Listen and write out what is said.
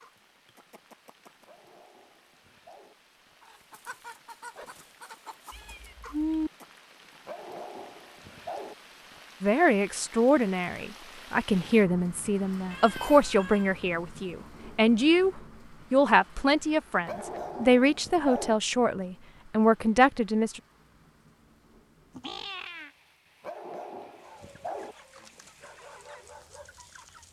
Very extraordinary. I can hear them and see them now. Of course you'll bring her here with you. And you'll have plenty of friends. They reached the hotel shortly and were conducted to Mr.